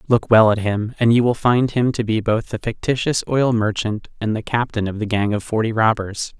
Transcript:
Look well at him, and you will find him to be both the fictitious oil merchant and the captain of the gang of 40 robbers.